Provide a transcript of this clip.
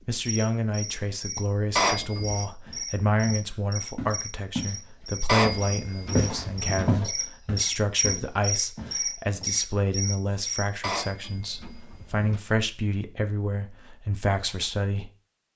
Mr. Young and I traced the glorious crystal wall, admiring its wonderful architecture, the play of light in the rifts and caverns, and the structure of the ice as displayed in the less fractured sections, finding fresh beauty everywhere and facts for study.